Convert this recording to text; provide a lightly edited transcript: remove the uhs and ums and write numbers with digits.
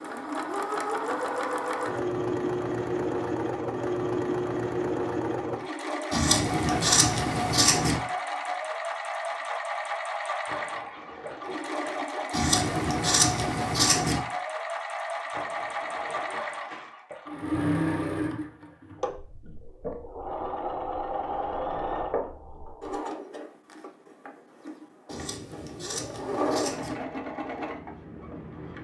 (no speech)